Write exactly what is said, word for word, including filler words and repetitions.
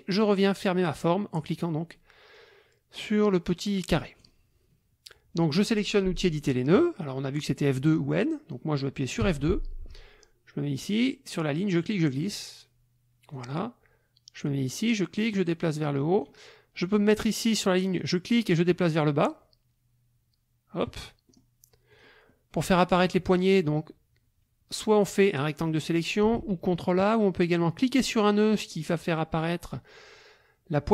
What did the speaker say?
Je reviens fermer ma forme en cliquant donc sur le petit carré. Donc je sélectionne l'outil éditer les nœuds, alors on a vu que c'était F deux ou N, donc moi je vais appuyer sur F deux, je me mets ici, sur la ligne, je clique, je glisse, voilà, je me mets ici, je clique, je déplace vers le haut, je peux me mettre ici sur la ligne, je clique et je déplace vers le bas, hop, pour faire apparaître les poignées, donc soit on fait un rectangle de sélection, ou contrôle A, ou on peut également cliquer sur un nœud, ce qui va faire apparaître la poignée